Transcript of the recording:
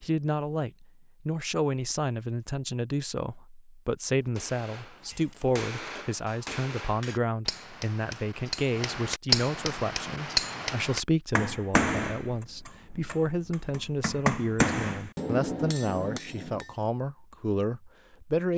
He did not alight, nor show any sign of an intention to do so, but sate in the saddle, stooped forward, his eyes turned upon the ground, in that vacant gaze which denotes reflection. I shall speak to Mr. Walcott at once, before his intention to settle here is known. In less than an hour she felt calmer, cooler, better